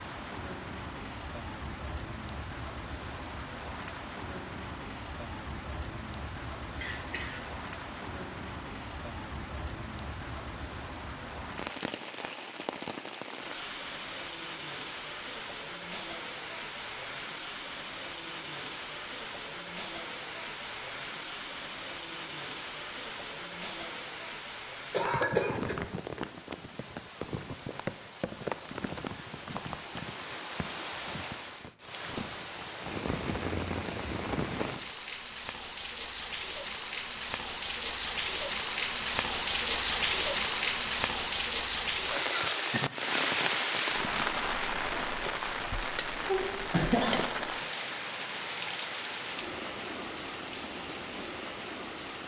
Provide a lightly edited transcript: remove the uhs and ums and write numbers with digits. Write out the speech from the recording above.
(no speech)